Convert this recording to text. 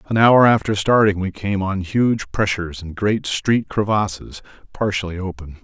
An hour after starting, we came on huge pressures and great street crevasses, partially open.